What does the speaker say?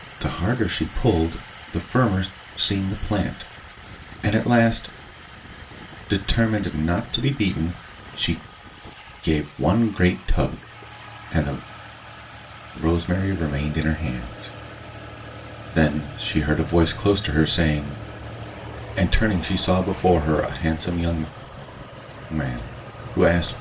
The harder she pulled, the firmer seemed the plant, and at last, determined not to be beaten, she gave one great tug, and the rosemary remained in her hands. Then she heard a voice close to her saying, and turning she saw before her a handsome young man, who asked,